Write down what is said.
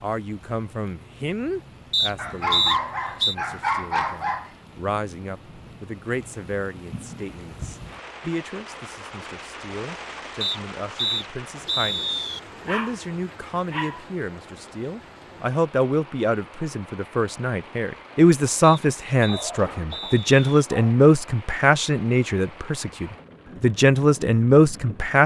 "Are you come from him?" asked the lady to Mr. Steele again, rising up with a great severity and stateliness. "Beatrice, this is Mr. Steele, gentleman usher to the Prince's Highness. When does your new comedy appear, Mr. Steele? I hope thou wilt be out of prison for the first night, Harry." It was the softest hand that struck him, the gentlest and most compassionate nature that persecuted, the gentlest and most compassionate